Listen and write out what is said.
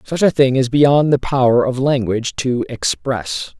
Such a thing is beyond the power of language to express.